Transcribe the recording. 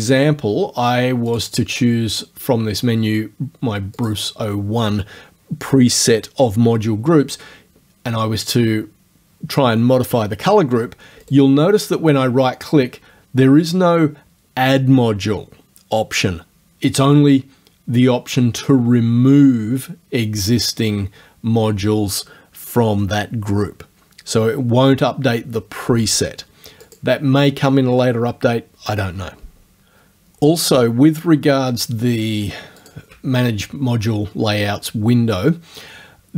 example, I was to choose from this menu my Bruce 01 preset of module groups, and I was to try and modify the color group, you'll notice that when I right click, there is no add module option. It's only the option to remove existing modules from that group. So it won't update the preset. That may come in a later update, I don't know. Also, with regards the Manage Module Layouts window,